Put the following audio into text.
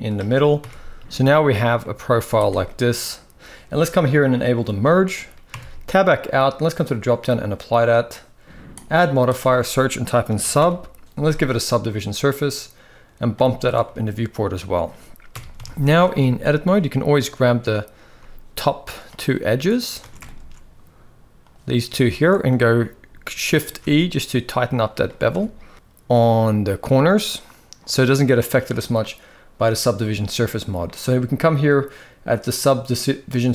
in the middle. So now we have a profile like this. And let's come here and enable the merge. Tab back out, and let's come to the drop down and apply that. Add modifier, search and type in sub. And let's give it a subdivision surface and bump that up in the viewport as well. Now in edit mode, you can always grab the top two edges, these two here, and go Shift E just to tighten up that bevel on the corners so it doesn't get affected as much by the subdivision surface mod. So we can come here at the subdivision